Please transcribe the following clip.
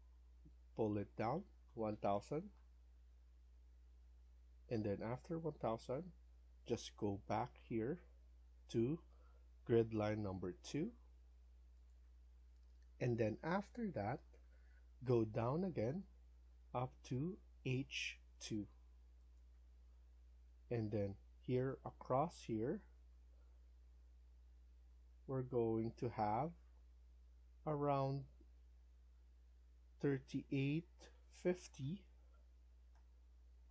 pull it down 1000, and then after 1000 just go back here to grid line number 2, and then after that go down again up to H2, and then here across here we're going to have around 3850